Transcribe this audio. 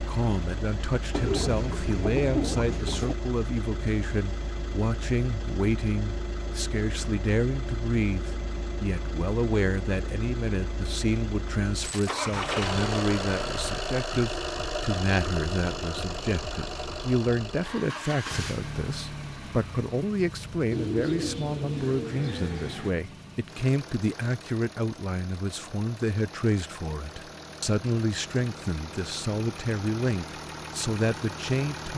Calm and untouched himself, he lay outside the circle of evocation, watching, waiting, scarcely daring to breathe, yet well aware that any minute the scene would transfer itself from memory that was subjective to matter that was objective. We learned definite facts about this, but could only explain a very small number of dreams in this way. It came to the accurate outline of its form they had traced for it, suddenly strengthened this solitary link, so that the chain